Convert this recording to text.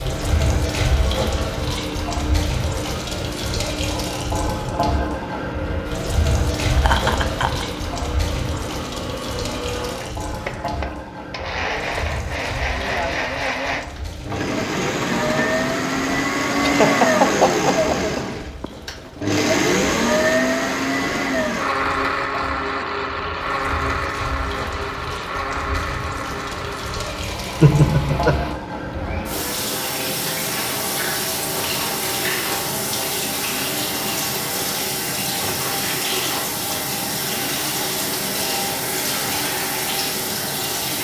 (no speech)